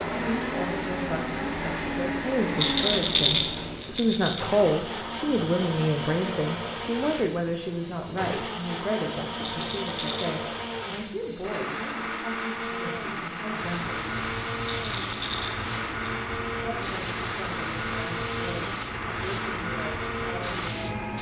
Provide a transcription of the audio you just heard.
She was not cold. She was willingly embracing. He wondered whether she was not right, and regretted that she continued to say, "My dear boy,